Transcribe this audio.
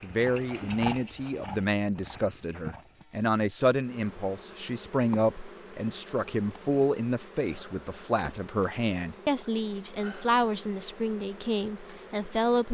The very inanity of the man disgusted her, and on a sudden impulse she sprang up and struck him full in the face with the flat of her hand. As leaves and flowers in the spring they came, and fell upon